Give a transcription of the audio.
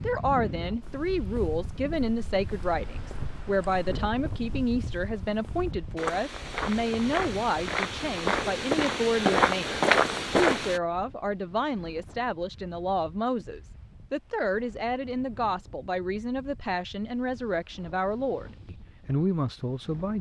There are, then, 3 rules given in the sacred writings, whereby the time of keeping Easter has been appointed for us, and may in no wise be changed by any authority of man. 2 whereof are divinely established in the law of Moses. The 3rd is added in the Gospel by reason of the passion and resurrection of our Lord. And we must also abide